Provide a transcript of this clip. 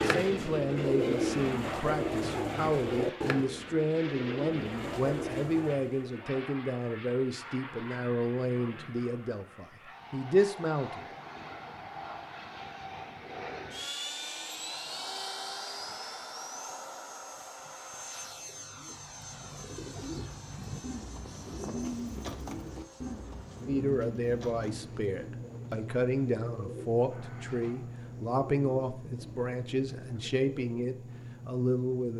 Saint when they were seen practice how in the Strand in London, whence heavy wagons are taken down a very steep and narrow lane to the Adelphi. He dismounted. Are thereby spared by cutting down a forked tree, lopping off its branches and shaping it a little with